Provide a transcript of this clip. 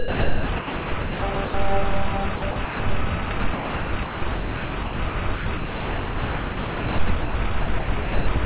(no speech)